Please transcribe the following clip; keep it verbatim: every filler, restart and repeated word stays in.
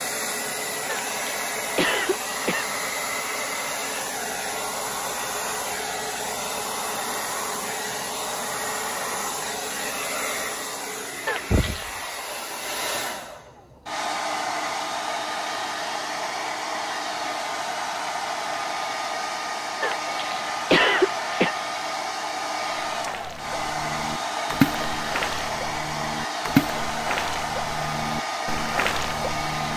(no speech)